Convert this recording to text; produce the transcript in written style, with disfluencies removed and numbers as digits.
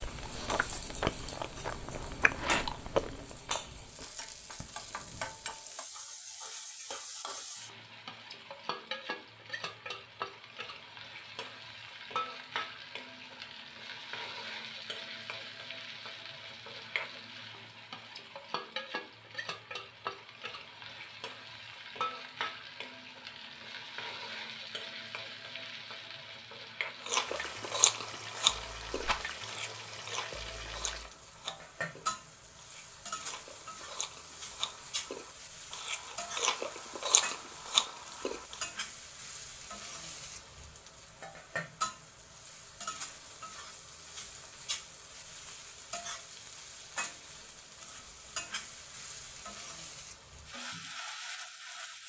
(no speech)